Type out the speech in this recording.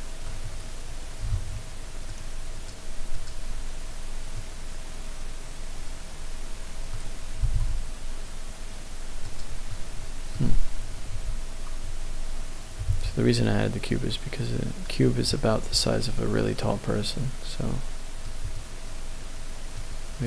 So the reason I added the cube is because the cube is about the size of a really tall person, so